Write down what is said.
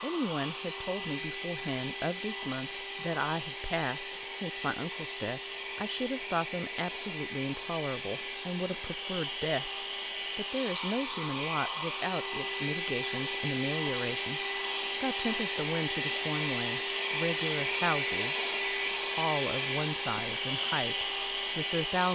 anyone had told me beforehand of these months that I had passed since my uncle's death, I should have thought them absolutely intolerable and would have preferred death. But there is no human lot without its mitigations and ameliorations. God tempers the wind to the shorn land, regular houses, all of one size and height, with their